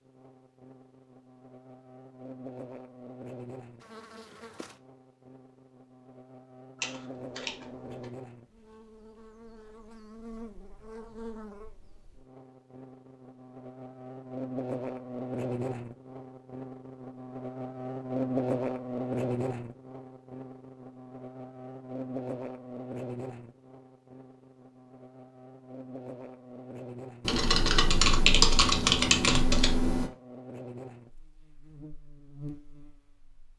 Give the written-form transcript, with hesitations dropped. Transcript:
(no speech)